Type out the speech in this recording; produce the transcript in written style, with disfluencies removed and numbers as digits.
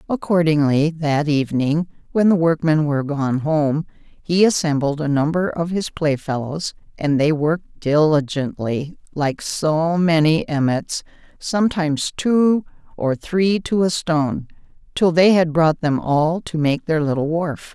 Accordingly, that evening, when the workmen were gone home, he assembled a number of his playfellows, and they worked diligently, like so many emmets, sometimes 2 or 3 to a stone, till they had brought them all to make their little wharf.